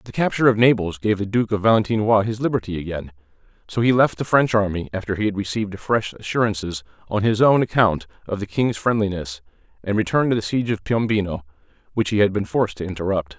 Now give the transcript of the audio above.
The capture of Naples gave the Duke of Valentinois his liberty again, so he left the French army after he had received fresh assurances on his own account of the king's friendliness, and returned to the siege of Piombino, which he had been forced to interrupt.